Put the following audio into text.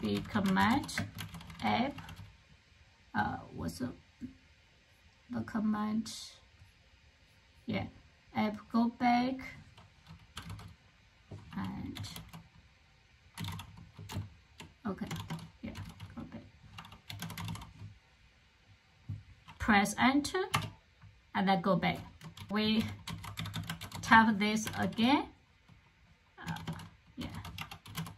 the command app. What's the command? Yeah, app go back and okay, yeah, go back. Press enter and then go back. We tap this again. Yeah,